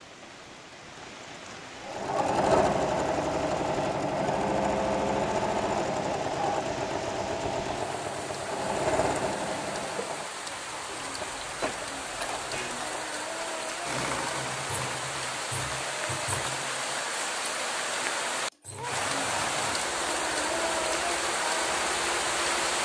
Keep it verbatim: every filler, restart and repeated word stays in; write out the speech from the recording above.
(no speech)